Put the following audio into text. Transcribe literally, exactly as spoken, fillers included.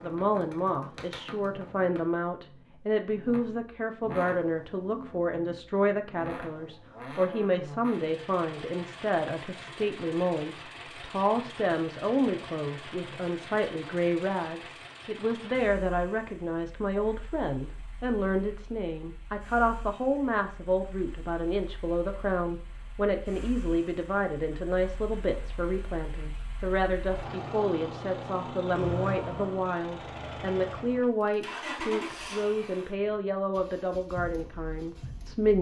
The mullein moth is sure to find them out, and it behooves the careful gardener to look for and destroy the caterpillars, or he may someday find, instead of his stately mullein, tall stems only clothed with unsightly gray rags. It was there that I recognized my old friend, and learned its name. I cut off the whole mass of old root about an inch below the crown, when it can easily be divided into nice little bits for replanting. The rather dusky foliage sets off the lemon white of the wild, and the clear white, pink, rose, and pale yellow of the double garden kinds.